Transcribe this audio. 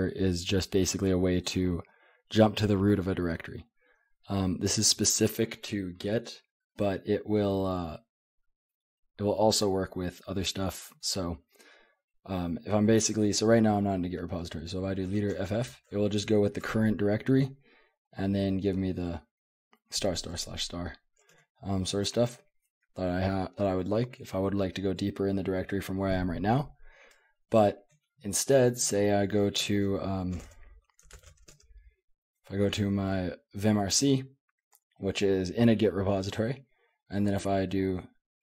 is just basically a way to jump to the root of a directory. This is specific to Git, but it will also work with other stuff. So if I'm basically, so right now I'm not in the Git repository. So if I do leader ff, it will just go with the current directory and then give me the */ sort of stuff that I would like if I would like to go deeper in the directory from where I am right now. But instead, say I go to if I go to my vimrc, which is in a Git repository, and then if I do